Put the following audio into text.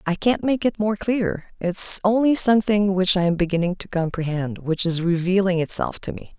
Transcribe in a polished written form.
I can't make it more clear. It's only something which I am beginning to comprehend, which is revealing itself to me.